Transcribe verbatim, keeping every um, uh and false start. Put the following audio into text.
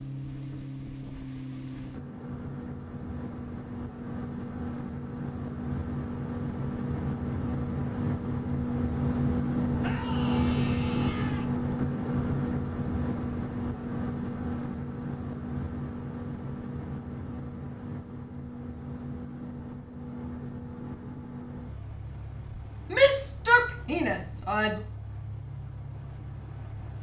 Mister Penis, I'd